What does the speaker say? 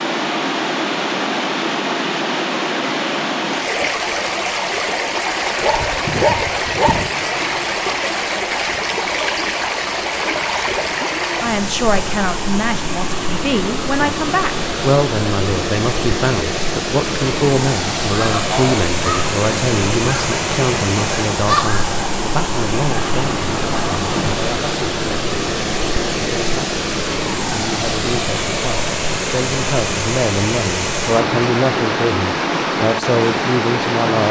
I am sure I cannot imagine what it can be when I come back. Well then, my lord, they must be found, but what can 4 men from around 3 men do? For I tell you, you mustn't count on much in the dark night. The battle is long forgotten. They are hustling through the village, and going backwards, and you have his interest as well. Send him help with men and money, for I can do nothing for him. Now, sir, leave him to my lad.